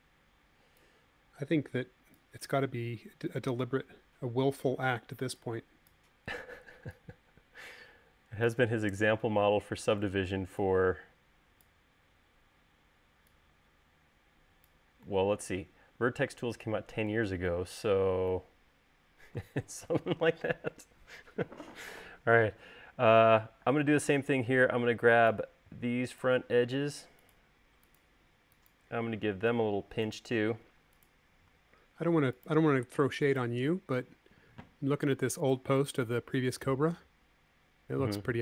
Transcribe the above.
I think that it's got to be a deliberate, a willful act at this point. It has been his example model for subdivision for, well, let's see. Vertex Tools came out 10 years ago, so something like that. All right, I'm going to do the same thing here. I'm going to grab these front edges. I'm going to give them a little pinch too. I don't want to throw shade on you, but I'm looking at this old post of the previous Cobra. It looks pretty